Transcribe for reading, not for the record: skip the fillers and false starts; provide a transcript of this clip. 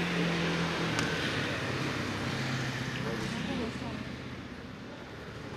(no speech)